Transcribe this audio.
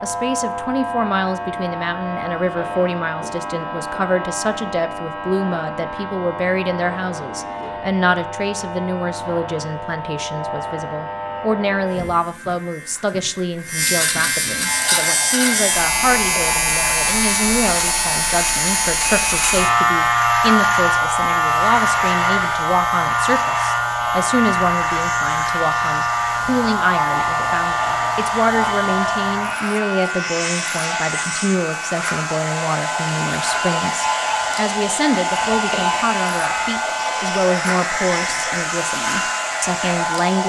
A space of 24 miles between the mountain and a river 40 miles distant was covered to such a depth with blue mud that people were buried in their houses, and not a trace of the numerous villages and plantations was visible. Ordinarily, a lava flow moves sluggishly and congeals rapidly, so that what seems like a hardihood in the narrating is in reality calm judgment, for it's perfectly safe to be in the close vicinity of the lava stream and even to walk on its surface, as soon as one would be inclined to walk on cooling iron if it found it. Its waters were maintained nearly at the boiling point by the continual accession of boiling water from numerous springs. As we ascended, the flow became hotter under our feet, as well as more porous and glistening. Second, languid